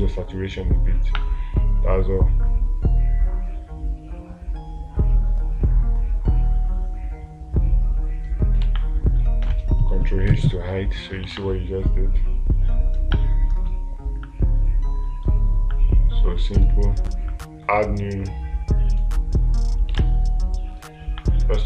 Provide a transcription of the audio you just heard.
the saturation a bit. That's all. Ctrl H to hide, so you see what you just did. So simple. Add new.